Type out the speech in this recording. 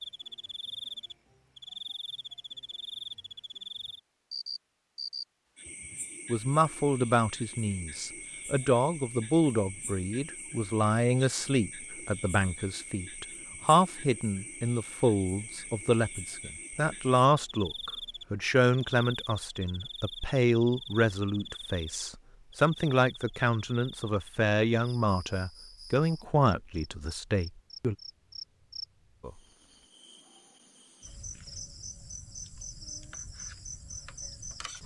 was muffled about his knees. A dog of the bulldog breed was lying asleep at the banker's feet, half hidden in the folds of the leopard skin. That last look had shown Clement Austin a pale, resolute face, something like the countenance of a fair young martyr going quietly to the stake.